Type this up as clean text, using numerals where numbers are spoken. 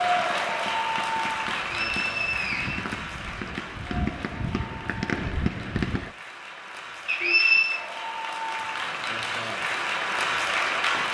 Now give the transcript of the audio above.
(no speech)